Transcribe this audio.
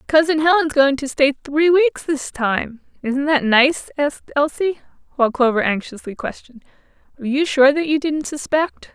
Cousin Helen's going to stay 3 weeks this time. Isn't that nice?" asked Elsie, while Clover anxiously questioned, "Are you sure that you didn't suspect?"